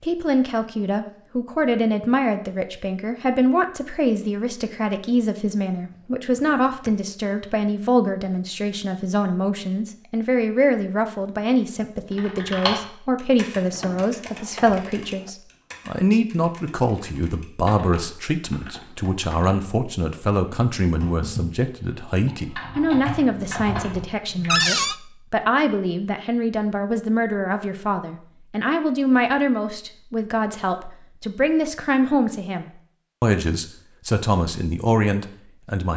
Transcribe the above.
People in Calcutta, who courted and admired the rich banker, had been wont to praise the aristocratic ease of his manner, which was not often disturbed by any vulgar demonstration of his own emotions, and very rarely ruffled by any sympathy with the joys, or pity for the sorrows, of his fellow creatures. I need not recall to you the barbarous treatment to which our unfortunate fellow countrymen were subjected at Haiti. I know nothing of the science of detection, Margaret, but I believe that Henry Dunbar was the murderer of your father, and I will do my uttermost, with God's help, to bring this crime home to him. Voyages, Sir Thomas in the Orient, and my